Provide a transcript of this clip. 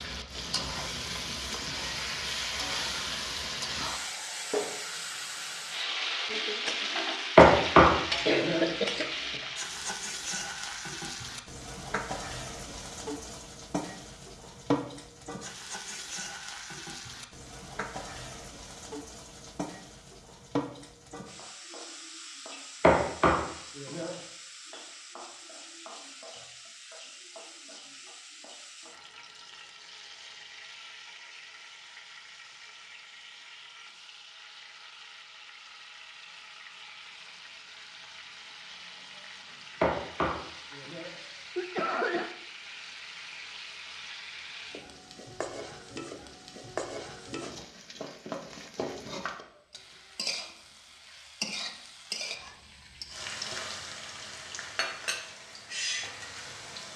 (no speech)